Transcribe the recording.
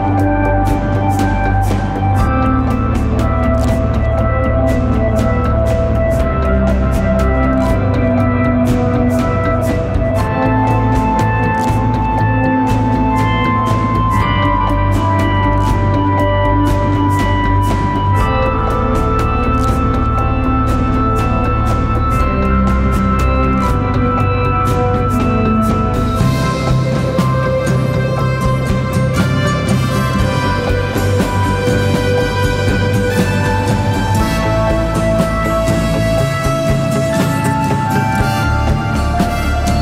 (no speech)